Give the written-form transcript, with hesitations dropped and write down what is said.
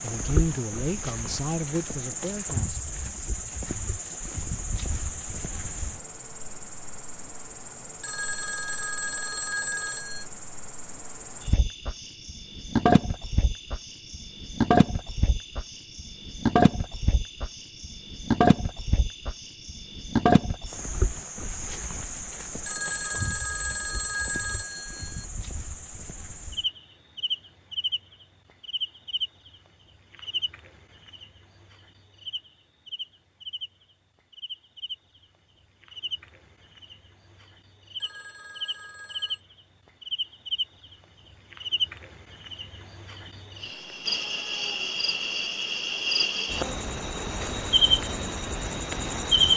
and he came to a lake on the side of which was a fair castle.